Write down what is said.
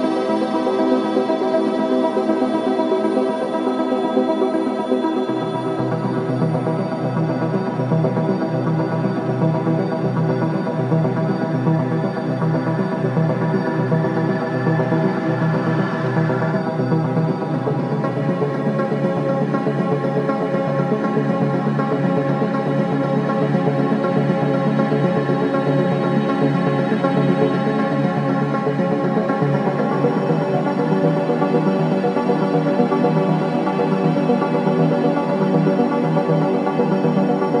(no speech)